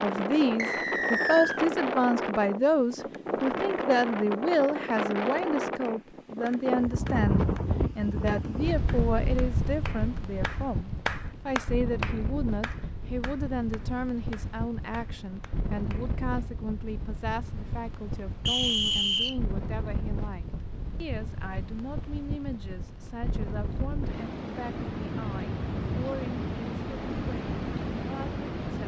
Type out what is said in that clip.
Of these, the first is advanced by those who think that the will has a wider scope than the understanding, and that therefore it is different therefrom. I say that he would not, he would then determine his own action, and would consequently possess the faculty of going and doing whatever he liked. Ears I do not mean images such as are formed at the back of the eye, or in its little brain, but, said M.